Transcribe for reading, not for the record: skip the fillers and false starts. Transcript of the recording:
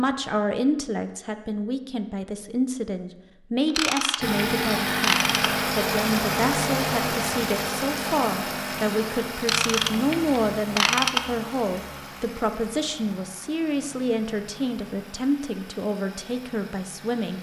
much our intellects had been weakened by this incident may be estimated by the fact that when the vessel had proceeded so far that we could perceive no more than the half of her hull, the proposition was seriously entertained of attempting to overtake her by swimming.